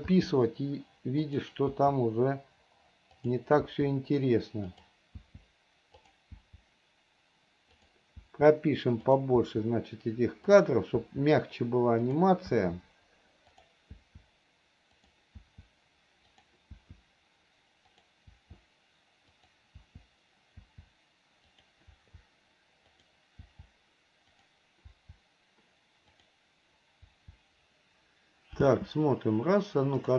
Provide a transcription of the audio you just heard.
записывать, и видишь, что там уже не так все интересно. Пропишем побольше, значит, этих кадров, чтобы мягче была анимация. Так, смотрим. Раз, одну картинку.